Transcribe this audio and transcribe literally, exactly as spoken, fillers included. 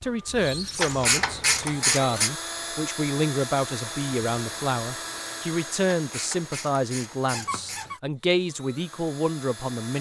To return for a moment to the garden, which we linger about as a bee around the flower, he returned the sympathising glance, and gazed with equal wonder upon the